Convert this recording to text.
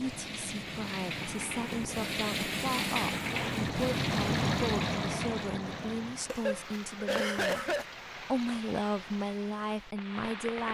TC5 as his Saturn sloughed down afar off and poured out the gold and the silver and the gleaming stones into the rain. Oh my love, my life, and my delight.